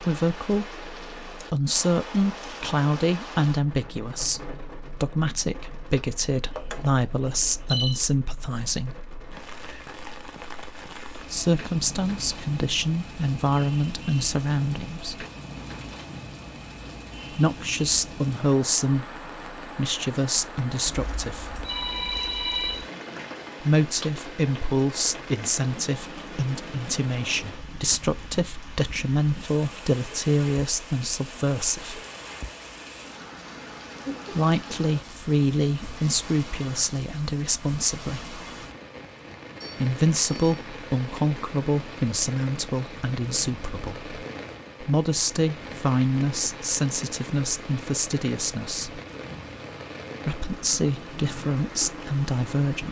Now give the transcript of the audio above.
equivocal, uncertain, cloudy and ambiguous, dogmatic, bigoted, libellous and unsympathising. Circumstance, condition, environment and surroundings. Noxious, unwholesome, mischievous and destructive. Motive, impulse, incentive and intimation. Destructive, detrimental, deleterious and subversive. Lightly, freely, unscrupulously and irresponsibly. Invincible, unconquerable, insurmountable and insuperable. Modesty, fineness, sensitiveness and fastidiousness. Rappancy, difference and divergence.